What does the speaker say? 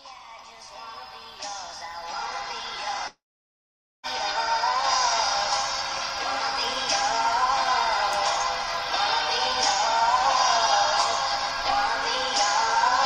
(no speech)